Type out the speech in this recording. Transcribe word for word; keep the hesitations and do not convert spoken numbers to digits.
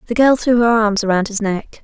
The girl threw her arms around his neck.